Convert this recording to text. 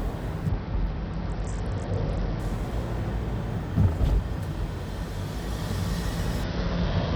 (no speech)